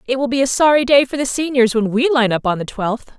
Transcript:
It will be a sorry day for the seniors when we line up on the 12th.